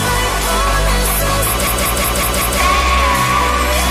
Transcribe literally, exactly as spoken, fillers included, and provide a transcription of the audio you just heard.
(no speech)